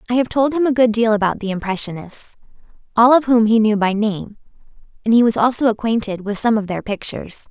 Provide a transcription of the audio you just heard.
I have told him a good deal about the Impressionists, all of whom he knew by name, and he was also acquainted with some of their pictures.